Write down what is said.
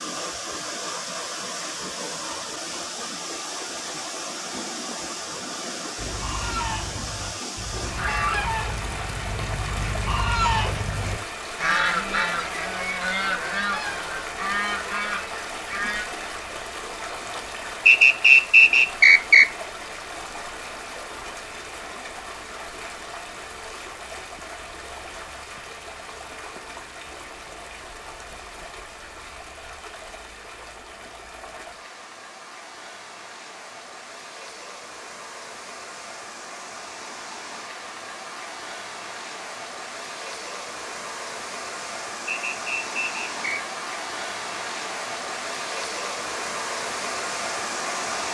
(no speech)